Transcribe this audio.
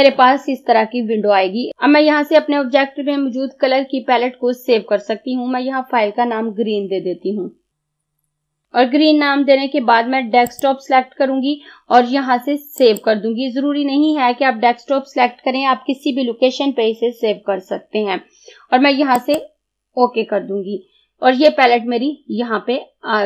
मेरे पास इस तरह की विंडो आएगी। अब मैं यहाँ से अपने ऑब्जेक्ट में मौजूद कलर की पैलेट को सेव कर सकती हूँ। मैं यहाँ फाइल का नाम ग्रीन दे देती हूँ और ग्रीन नाम देने के बाद मैं डेस्कटॉप सिलेक्ट करूंगी और यहाँ से सेव कर दूंगी। जरूरी नहीं है कि आप डेस्कटॉप सिलेक्ट करें, आप किसी भी लोकेशन पे इसे सेव कर सकते हैं और मैं यहाँ से ओके कर दूंगी और ये पैलेट मेरी यहाँ पे आ